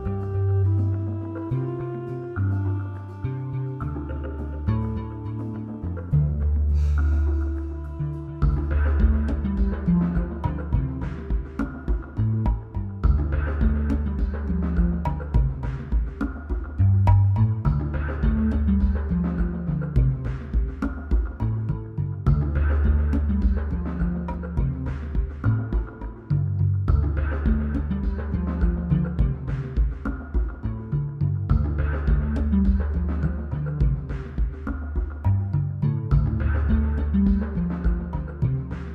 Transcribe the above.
(no speech)